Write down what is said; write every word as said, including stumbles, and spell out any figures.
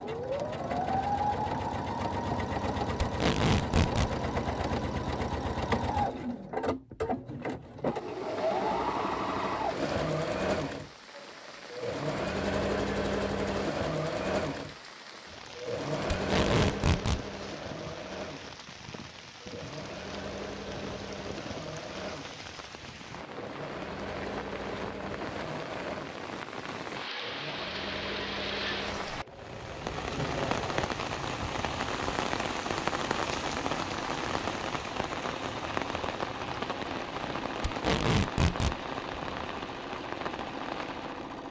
(no speech)